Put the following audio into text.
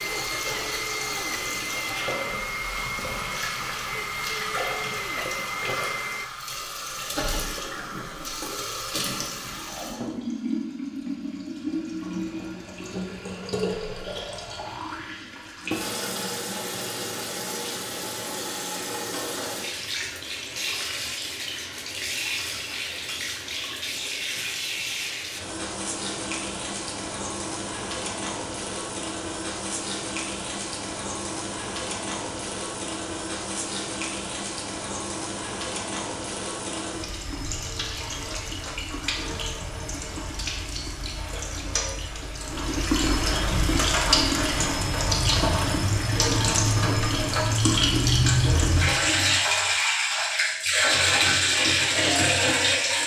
(no speech)